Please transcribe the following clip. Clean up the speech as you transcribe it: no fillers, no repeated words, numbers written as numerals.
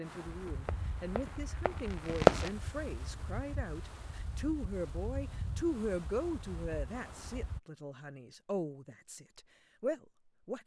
into the room, and with his hunting voice and phrase cried out, "To her, boy, to her, go to her, that's it, little honeys, oh, that's it. Well, what